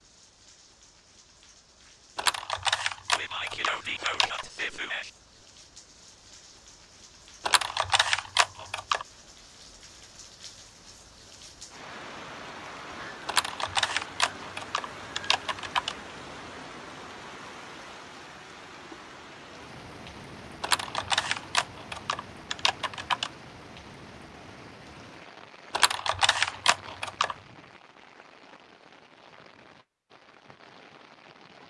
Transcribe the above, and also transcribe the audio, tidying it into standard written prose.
(no speech)